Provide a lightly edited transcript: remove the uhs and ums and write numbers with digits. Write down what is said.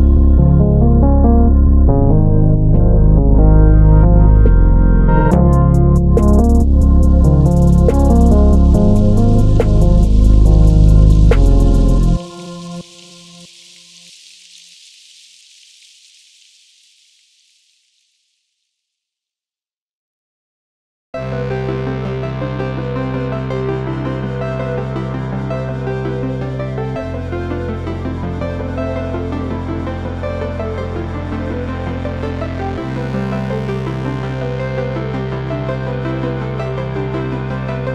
(no speech)